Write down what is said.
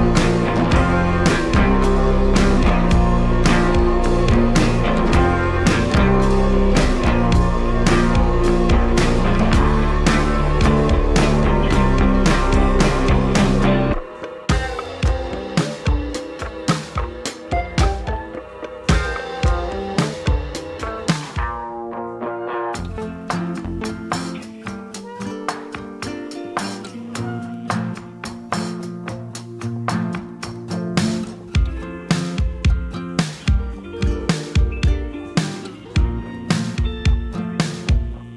(no speech)